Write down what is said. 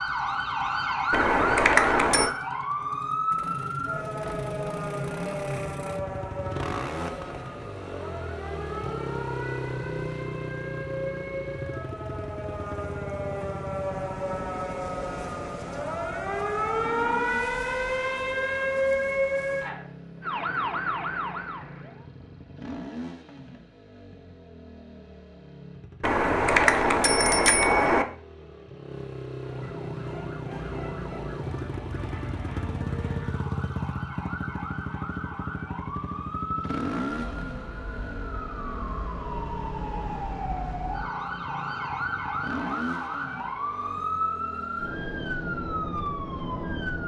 (no speech)